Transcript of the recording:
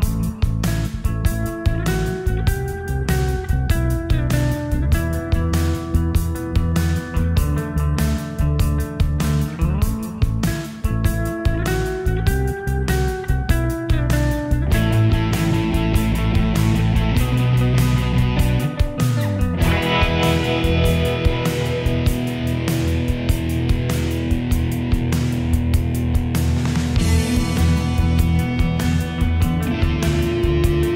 (no speech)